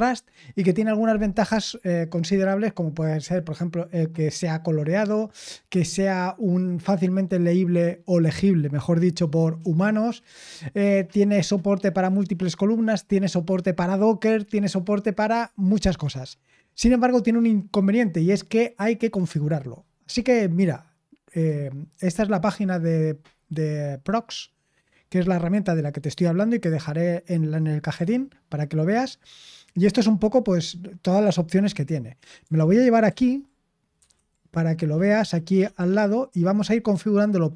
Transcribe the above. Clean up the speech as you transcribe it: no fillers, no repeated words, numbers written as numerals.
Rust y que tiene algunas ventajas considerables, como puede ser, por ejemplo, que sea coloreado, que sea fácilmente leíble o legible, mejor dicho, por humanos. Tiene soporte para múltiples columnas, tiene soporte para Docker, tiene soporte para muchas cosas. Sin embargo, tiene un inconveniente y es que hay que configurarlo. Así que mira, esta es la página de Prox, que es la herramienta de la que te estoy hablando y que dejaré en el cajetín para que lo veas. Y esto es un poco pues todas las opciones que tiene. Me lo voy a llevar aquí para que lo veas aquí al lado y vamos a ir configurándolo